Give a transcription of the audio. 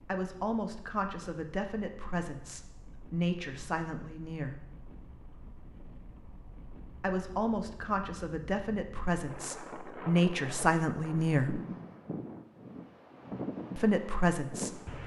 I was almost conscious of a definite presence, nature silently near. I was almost conscious of a definite presence, nature silently near. Definite presence.